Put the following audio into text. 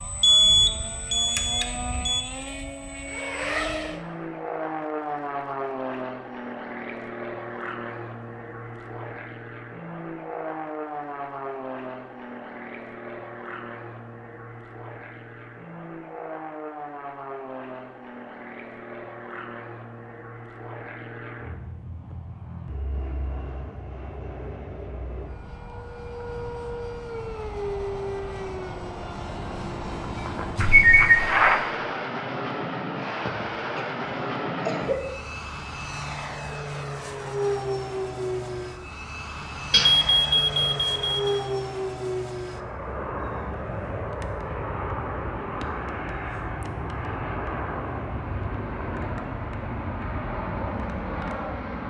(no speech)